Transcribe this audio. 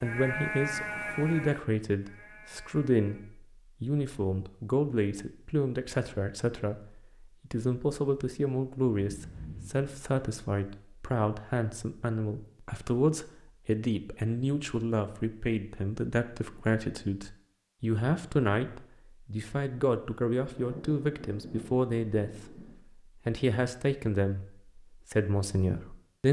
And when he is fully decorated, screwed in, uniformed, gold-plated, plumed, etc., etc., it is impossible to see a more glorious, self-satisfied, proud, handsome animal. Afterwards, a deep and mutual love repaid him the debt of gratitude. You have tonight defied God to carry off your 2 victims before their death, and he has taken them, said Monseigneur.